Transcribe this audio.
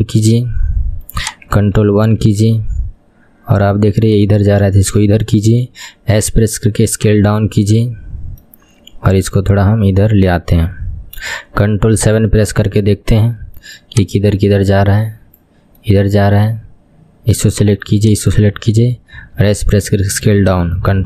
कीजिए, कंट्रोल 1 कीजिए और आप देख रहे हैं इधर जा रहा है तो इसको इधर कीजिए, एस प्रेस करके स्केल डाउन कीजिए और इसको थोड़ा हम इधर ले आते हैं। कंट्रोल 7 प्रेस करके देखते हैं कि किधर किधर जा रहा है, इधर जा रहा है, इसको सेलेक्ट कीजिए, इसको सेलेक्ट कीजिए और एस प्रेस करके स्केल डाउन।